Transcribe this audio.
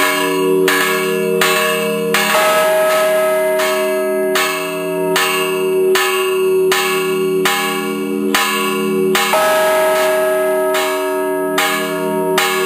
(no speech)